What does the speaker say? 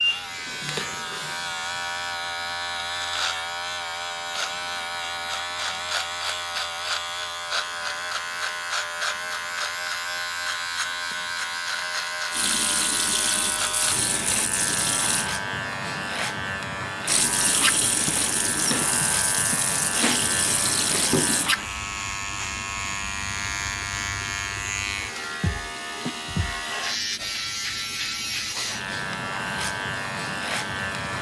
(no speech)